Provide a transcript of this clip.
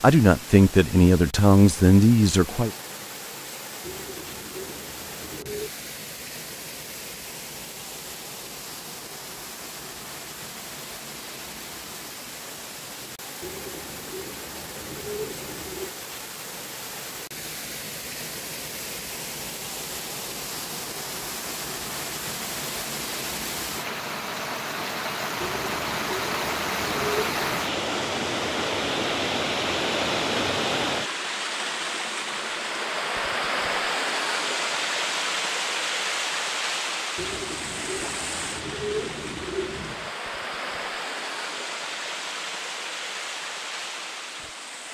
I do not think that any other tongues than these are quite...